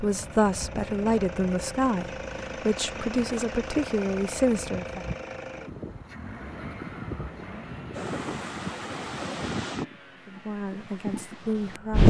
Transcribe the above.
was thus better lighted than the sky, which produces a particularly sinister effect. Against the gloomy horizon.